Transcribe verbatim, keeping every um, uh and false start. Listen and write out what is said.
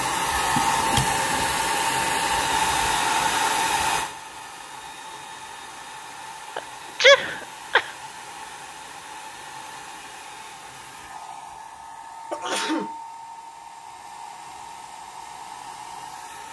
(no speech)